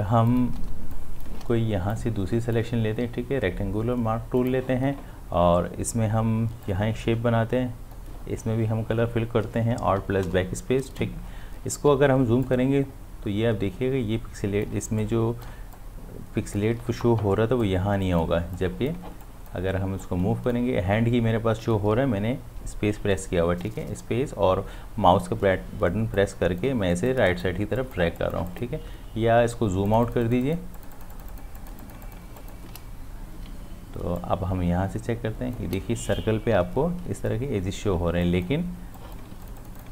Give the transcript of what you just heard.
हम कोई यहाँ से दूसरी सिलेक्शन लेते हैं, ठीक है। रेक्टेंगुलर मार्क टूल लेते हैं और इसमें हम यहाँ एक शेप बनाते हैं, इसमें भी हम कलर फिल करते हैं Alt+Backspace, ठीक। इसको अगर हम जूम करेंगे तो ये आप देखिएगा ये पिक्सेलेट, इसमें जो पिक्सेलेट शो हो रहा था वो यहाँ नहीं होगा, जबकि अगर हम इसको मूव करेंगे, हैंड की मेरे पास शो हो रहा है, मैंने स्पेस प्रेस किया हुआ, ठीक है। स्पेस और माउस का बटन प्रेस करके मैं इसे राइट साइड की तरफ ड्रैग कर रहा हूँ, ठीक है। या इसको जूम आउट कर दीजिए, तो अब हम यहाँ से चेक करते हैं। ये देखिए सर्कल पे आपको इस तरह के एजेस शो हो रहे हैं, लेकिन